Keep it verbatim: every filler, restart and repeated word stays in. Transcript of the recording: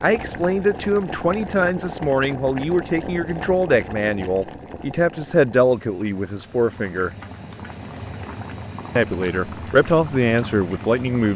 I explained it to him twenty times this morning while you were taking your control deck manual. He tapped his head delicately with his forefinger. Tabulator. Reptile the answer with lightning moves.